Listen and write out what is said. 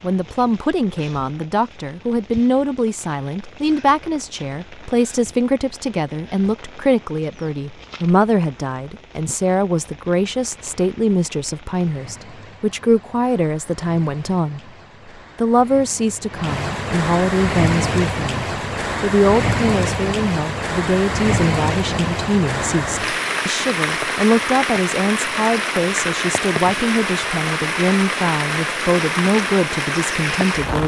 When the plum pudding came on, the doctor, who had been notably silent, leaned back in his chair, placed his fingertips together, and looked critically at Bertie. Her mother had died, and Sarah was the gracious, stately mistress of Pinehurst, which grew quieter as the time went on. The lovers ceased to come, and holiday friends grew few. For the old colonel's failing health, the gaieties and lavish entertaining ceased. He shivered and looked up at his aunt's hard face as she stood wiping her dishpan with a grim frown which boded no good to the discontented boy.